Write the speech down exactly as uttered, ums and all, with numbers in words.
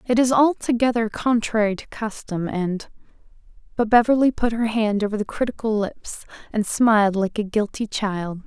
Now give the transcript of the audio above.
It is altogether contrary to custom, and—" But Beverly put her hand over the critical lips and smiled like a guilty child.